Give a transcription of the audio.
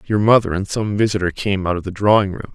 Your mother and some visitor came out of the drawing room.